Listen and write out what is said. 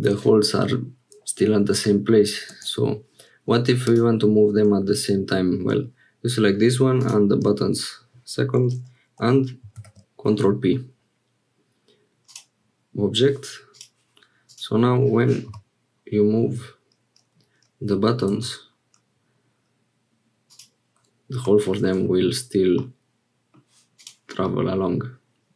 the holes are still at the same place. So what if we want to move them at the same time? Well, you select this one and the buttons second and Ctrl P. Object. So now when you move the buttons, the hole for them will still travel along.